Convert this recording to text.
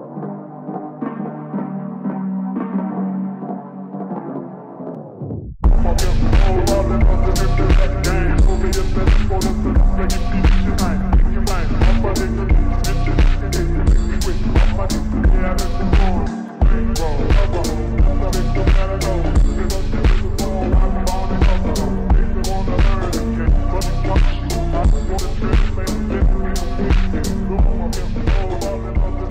(no speech)